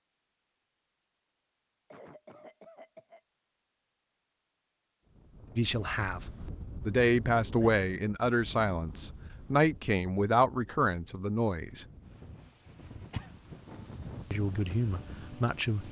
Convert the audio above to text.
we shall have. The day passed away in utter silence. Night came without recurrence of the noise. Usual good humour, Matcham